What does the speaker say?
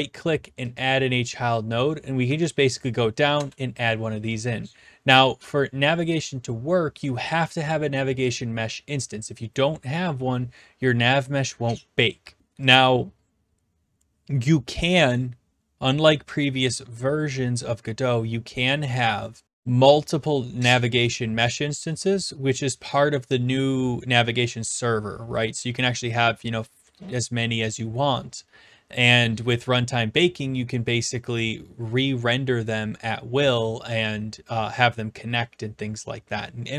click and add an child node, and we can just basically go down and add one of these in. Now for navigation to work, you have to have a navigation mesh instance. If you don't have one, your nav mesh won't bake. Now you can, unlike previous versions of Godot, you can have multiple navigation mesh instances, which is part of the new navigation server, right? So you can actually have, you know, as many as you want. And with runtime baking, you can basically re-render them at will and have them connect and things like that. And